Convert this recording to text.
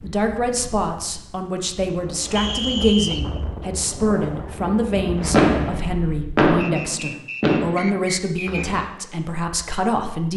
The dark red spots on which they were distractedly gazing had spurted from the veins of Henry Poindexter, or run the risk of being attacked and perhaps cut off indeed.